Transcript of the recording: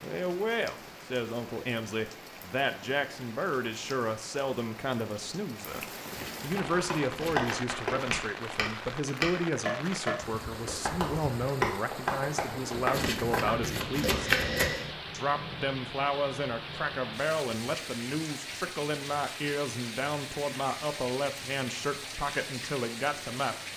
Well, says Uncle Emsley, that Jackson Bird is sure a seldom kind of a snoozer. The university authorities used to remonstrate with him, but his ability as a research worker was so well known and recognized that he was allowed to go about as he pleased. Drop them flowers in a cracker barrel and let the news trickle in my ears and down toward my upper left-hand shirt pocket until it got to my